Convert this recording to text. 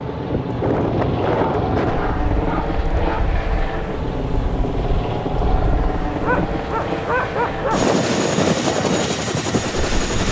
(no speech)